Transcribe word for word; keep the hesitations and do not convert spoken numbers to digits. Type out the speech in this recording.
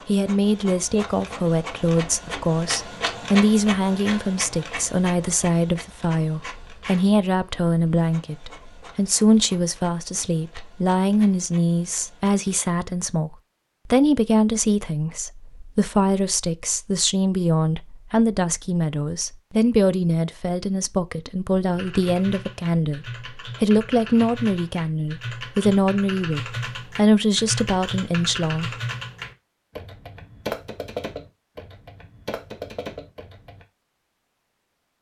He had made Liz take off her wet clothes, of course, and these were hanging from sticks on either side of the fire, and he had wrapped her in a blanket, and soon she was fast asleep, lying on his knees as he sat and smoked. Then he began to see things, the fire of sticks, the stream beyond, and the dusky meadows. Then Beardy Ned felt in his pocket and pulled out the end of a candle. It looked like an ordinary candle, with an ordinary wick, and it was just about an inch long.